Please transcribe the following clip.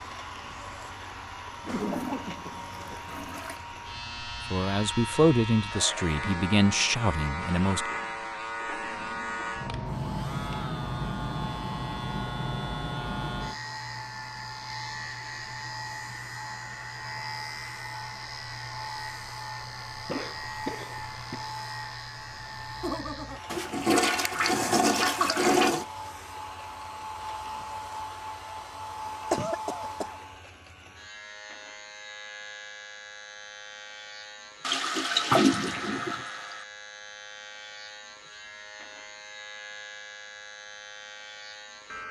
For as we floated into the street, he began shouting in a most